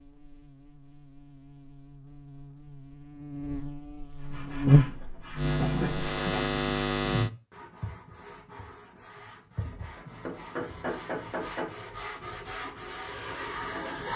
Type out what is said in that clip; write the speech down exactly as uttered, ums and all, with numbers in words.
(no speech)